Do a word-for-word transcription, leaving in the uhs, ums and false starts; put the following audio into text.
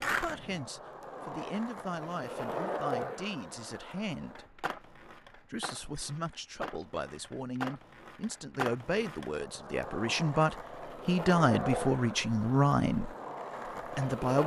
But hence, for the end of thy life and of thy deeds is at hand. Drusus was much troubled by this warning and instantly obeyed the words of the apparition, but he died before reaching the Rhine. And the biography